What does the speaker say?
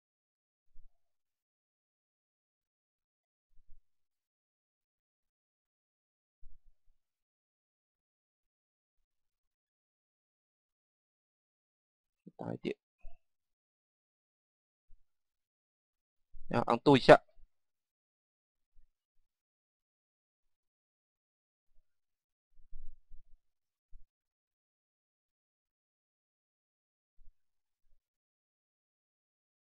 大一点，然后 undo 一下，